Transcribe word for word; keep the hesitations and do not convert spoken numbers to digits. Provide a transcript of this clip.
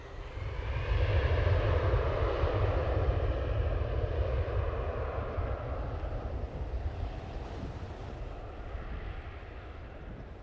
(no speech)